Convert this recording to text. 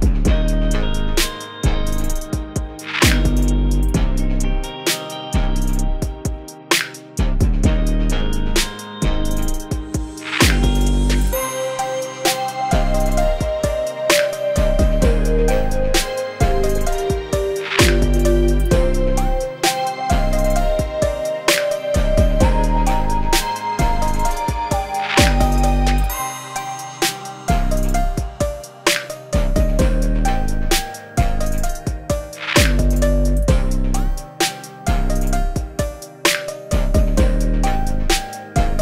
(no speech)